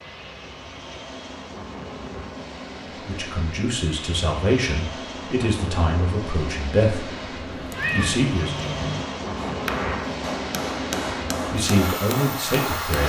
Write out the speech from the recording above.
which conduces to salvation, it is the time of approaching death. You see wisdom. Received only the sacred prayer